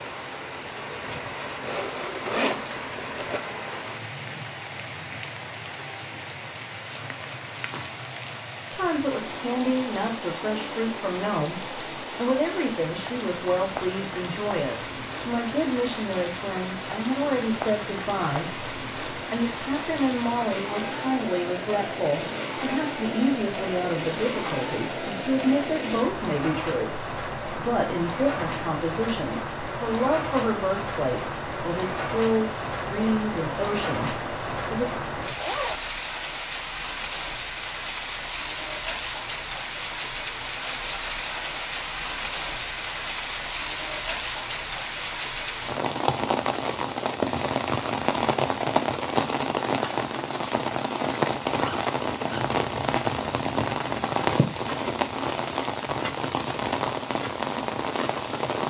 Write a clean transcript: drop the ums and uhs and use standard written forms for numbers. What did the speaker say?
Sometimes it was candy, nuts, or fresh fruit from Nome, and with everything she was well pleased and joyous. To my good missionary friends I had already said goodbye, and the captain and Molly were kindly regretful. Perhaps the easiest way out of the difficulty is to admit that both may be true, but in different compositions. Her love for her birthplace, with its hills, streams, and ocean, is a